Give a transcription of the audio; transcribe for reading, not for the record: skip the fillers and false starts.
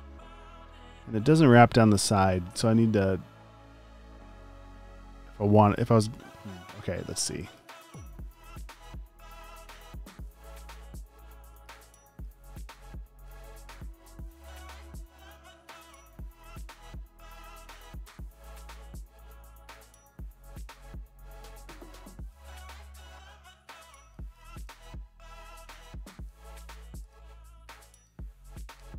And it doesn't wrap down the side, so I need to... Okay, let's see.